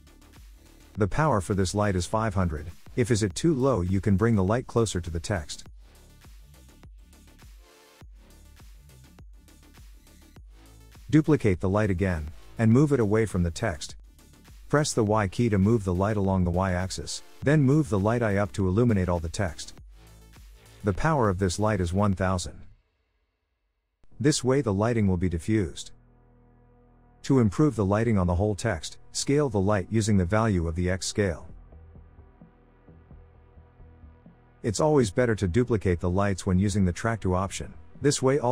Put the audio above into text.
The power for this light is 500, if is it too low you can bring the light closer to the text. Duplicate the light again, and move it away from the text. Press the Y key to move the light along the Y axis, then move the light eye up to illuminate all the text. The power of this light is 1000. This way the lighting will be diffused. To improve the lighting on the whole text, scale the light using the value of the X scale. It's always better to duplicate the lights when using the track to option, this way all